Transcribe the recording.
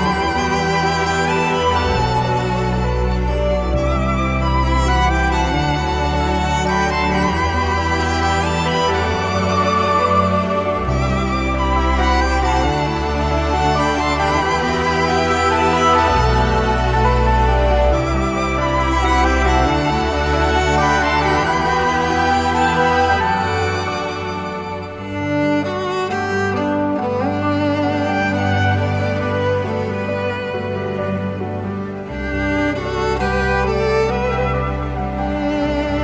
(no speech)